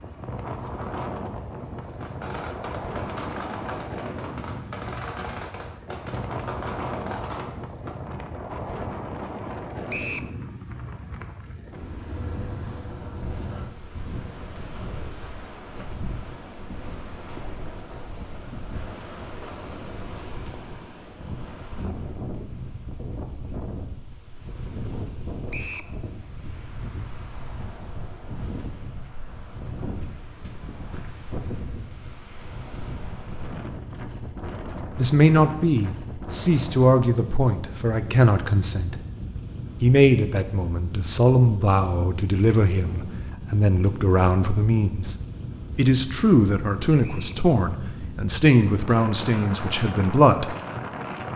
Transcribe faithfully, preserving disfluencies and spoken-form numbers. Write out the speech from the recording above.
This may not be. Cease to argue the point, for I cannot consent. He made at that moment a solemn bow to deliver him, and then looked around for the means. It is true that our tunic was torn, and stained with brown stains which had been blood.